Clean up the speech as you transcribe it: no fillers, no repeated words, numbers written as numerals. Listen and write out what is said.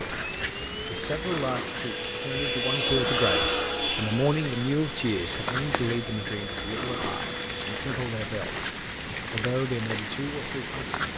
With several large troops planted to one field to graze, in the morning the muleteers had only to lead the Madrians a little apart and tinkle their bells, although there may be 2 or 3 hundred.